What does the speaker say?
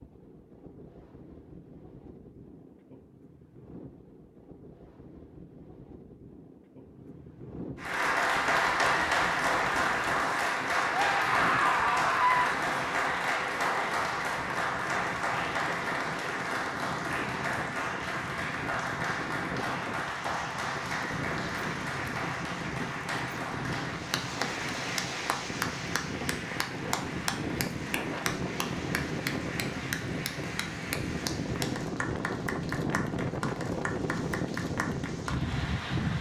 (no speech)